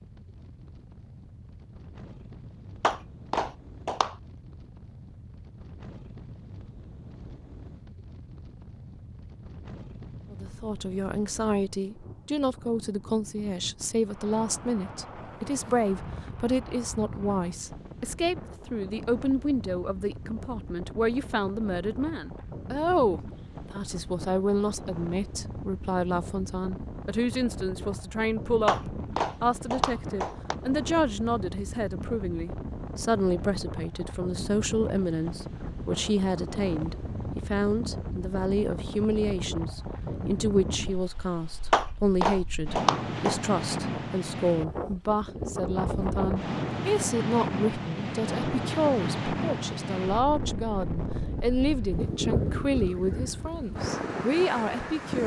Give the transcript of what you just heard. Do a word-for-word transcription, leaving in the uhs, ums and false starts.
Thought of your anxiety. Do not go to the concierge, save at the last minute. It is brave, but it is not wise. Escape through the open window of the compartment where you found the murdered man. Oh, that is what I will not admit, replied La Fontaine. At whose instance was the train pull up? Asked the detective, and the judge nodded his head approvingly. Suddenly precipitated from the social eminence which he had attained, he found, in the valley of humiliations, into which he was cast, only hatred, distrust, and scorn. Bah, said La Fontaine, is it not written that Epicurus purchased a large garden and lived in it tranquilly with his friends? We are Epicurus.